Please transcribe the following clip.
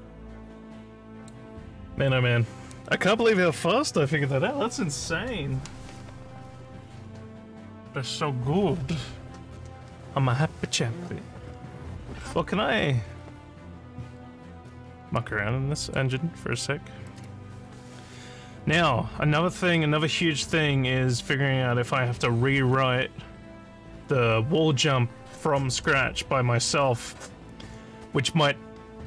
Man, oh man. I can't believe how fast I figured that out. That's insane. That's so good. I'm a happy chappy. Well, can I muck around in this engine for a sec? Now, another huge thing is figuring out if I have to rewrite the wall jump from scratch by myself, which might